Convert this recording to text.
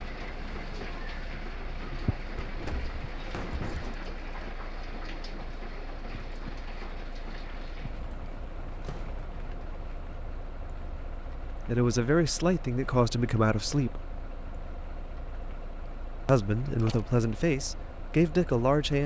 And it was a very slight thing that caused him to come out of sleep. Her husband, and with a pleasant face, gave Dick a large hand